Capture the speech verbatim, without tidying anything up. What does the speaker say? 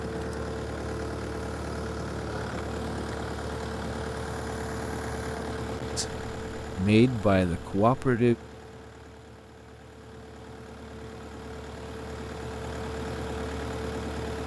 Made by the cooperative